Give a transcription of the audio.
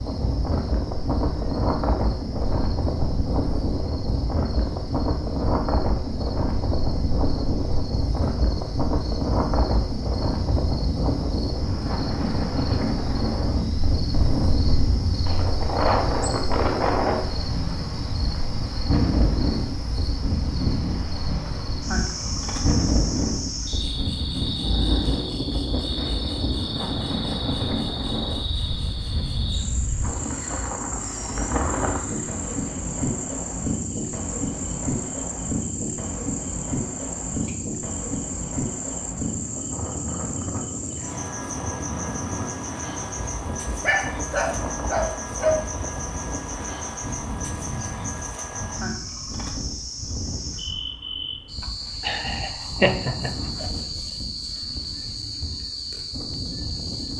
(no speech)